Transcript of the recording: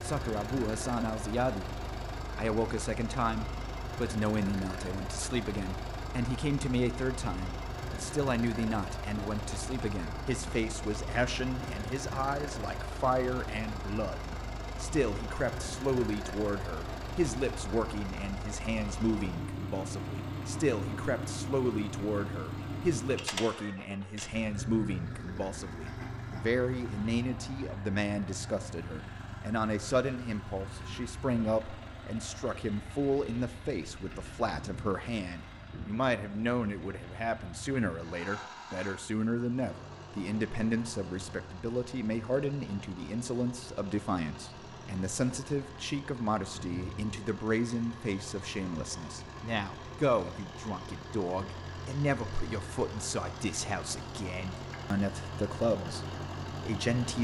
Sakura Abu Hassan al-Ziyadi. I awoke a second time, but knowing thee not, I went to sleep again. And he came to me a third time, but still I knew thee not, and went to sleep again. His face was ashen, and his eyes like fire and blood. Still he crept slowly toward her, his lips working and his hands moving convulsively. Still he crept slowly toward her, his lips working and his hands moving convulsively. The very inanity of the man disgusted her, and on a sudden impulse she sprang up and struck him full in the face with the flat of her hand. You might have known it would have happened sooner or later, better sooner than never. The independence of respectability may harden into the insolence of defiance, and the sensitive cheek of modesty into the brazen face of shamelessness. Now, go, you drunken dog, and never put your foot inside this house again. On at the clubs, a genteel